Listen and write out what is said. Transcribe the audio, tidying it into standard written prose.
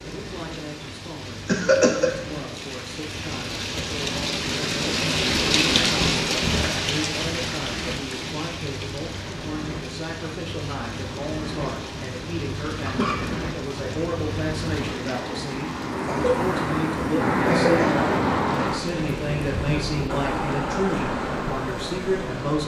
Sacrificial knife in Coleman's heart and defeating her family. It was a horrible fascination about the scene. I was fortunate to look and see anything that may seem like an intrusion on your secret and most